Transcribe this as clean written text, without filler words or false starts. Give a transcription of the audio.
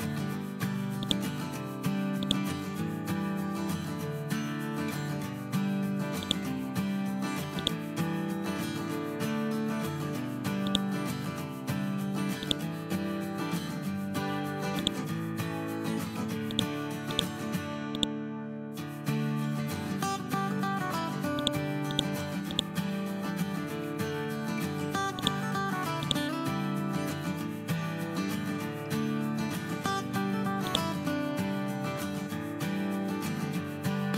(no speech)